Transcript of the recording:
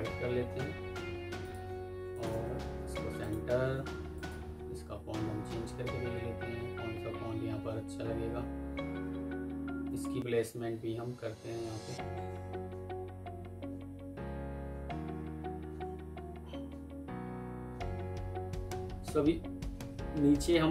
कर लेते हैं और इसको सेंटर, इसका फॉन्ट हम चेंज करके ले लेते हैं। कौन सा फॉन्ट यहाँ पर अच्छा लगेगा, इसकी प्लेसमेंट भी हम करते हैं यहाँ पे। सभी नीचे हम